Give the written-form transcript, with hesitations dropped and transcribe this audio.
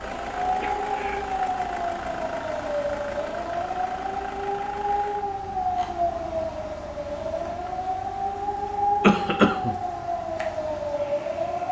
(no speech)